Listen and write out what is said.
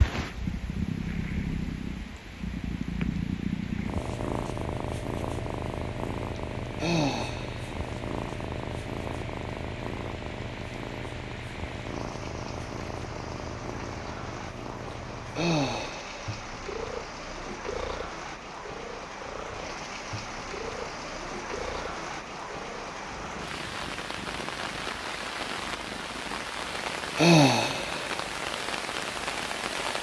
(no speech)